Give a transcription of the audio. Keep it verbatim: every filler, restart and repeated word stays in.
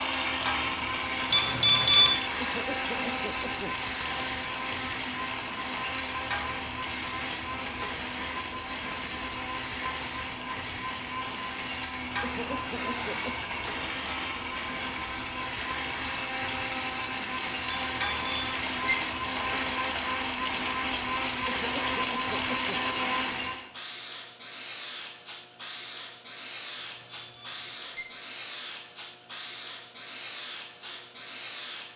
(no speech)